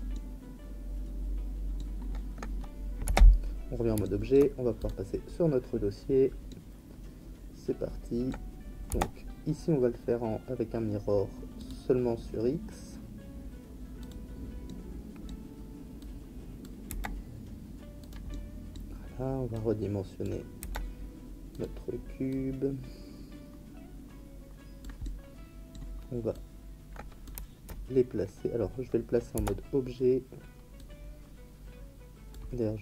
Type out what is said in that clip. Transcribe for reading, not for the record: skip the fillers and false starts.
On revient en mode objet, on va pouvoir passer sur notre dossier. C'est parti. Donc ici on va le faire avec un mirror seulement sur X. Voilà, on va redimensionner notre cube. On va les placer. Alors je vais le placer en mode objet. D'ailleurs